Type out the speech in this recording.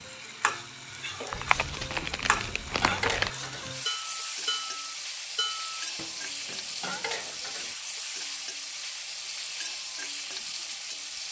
(no speech)